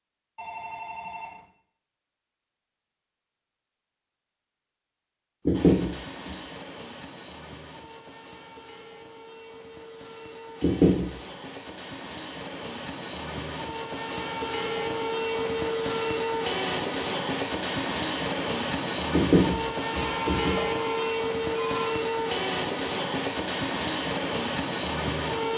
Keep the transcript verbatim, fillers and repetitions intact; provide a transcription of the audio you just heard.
(no speech)